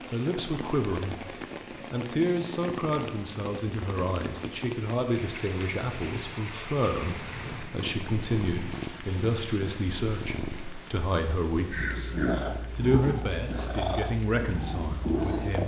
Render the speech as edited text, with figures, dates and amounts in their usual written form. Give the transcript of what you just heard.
Her lips were quivering, and tears so crowded themselves into her eyes that she could hardly distinguish apples from fern as she continued, industriously searching to hide her weakness, to do her best in getting reconciled with him